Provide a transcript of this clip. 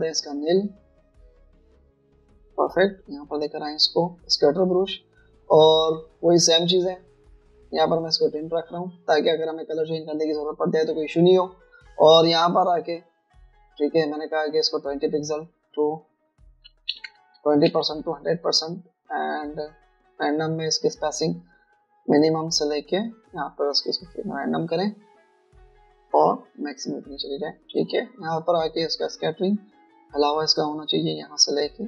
इसका नील, परफेक्ट। यहाँ पर लेकर आए इसको स्कैटर ब्रश, और वही सेम चीज़ है, यहाँ पर मैं इसको टिंट रख रहा हूँ ताकि अगर हमें कलर चेंज करने की जरूरत पड़ जाए तो कोई इशू नहीं हो। और यहाँ पर आके ठीक है, मैंने कहा कि इसको 20 pixel to 20% to 100% and random में इसकी स्पेसिंग मिनिमम से लेके यहाँ पर उसकी रैंडम करें और मैक्सिमम इतनी चली जाए। ठीक है, यहाँ पर आके इसका स्कैटरिंग अलावा इसका होना चाहिए यहाँ से लेके